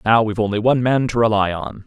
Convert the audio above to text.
Now we've only one man to rely on.